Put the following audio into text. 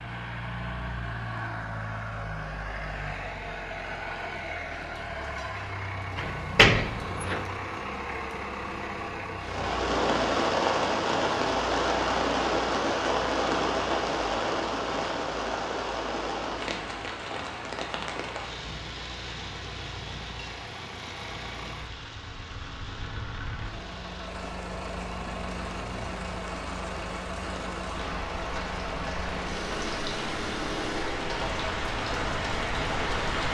(no speech)